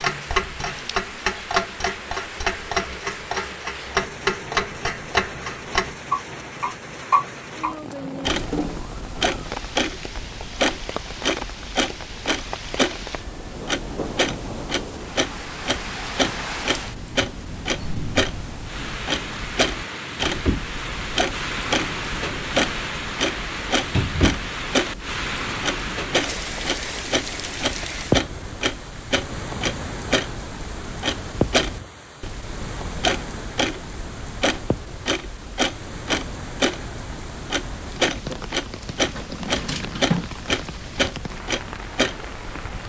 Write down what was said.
(no speech)